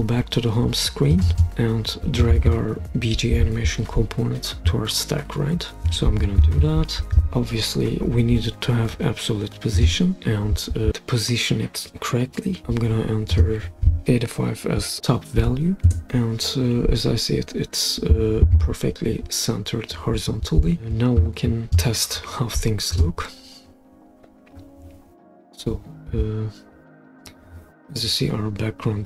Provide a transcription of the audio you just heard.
Back to the home screen and drag our BG animation component to our stack, right? So I'm gonna do that. Obviously we needed to have absolute position, and to position it correctly I'm gonna enter 85 as top value, and as I see it, it's perfectly centered horizontally. And now we can test how things look. So as you see, our background